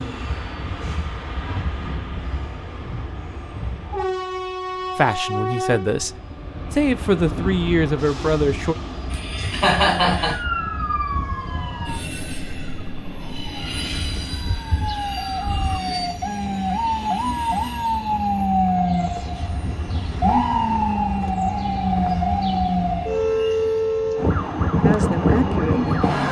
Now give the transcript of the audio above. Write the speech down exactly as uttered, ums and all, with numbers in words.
Fashion when he said this. Save for the three years of her brother's short...